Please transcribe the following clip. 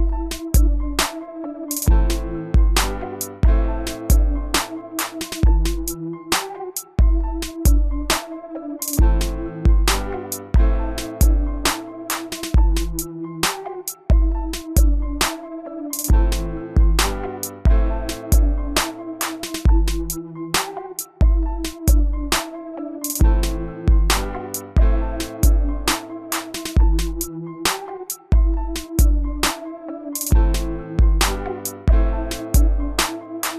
(no speech)